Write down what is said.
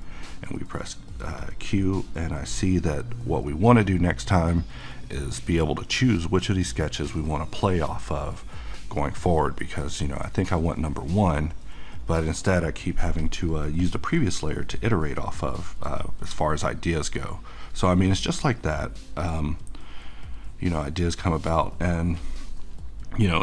and we press Q, and I see that what we want to do next time is be able to choose which of these sketches we want to play off of going forward, because I think I want number 1, but instead I keep having to use the previous layer to iterate off of as far as ideas go. So I mean, it's just like that. Ideas come about, and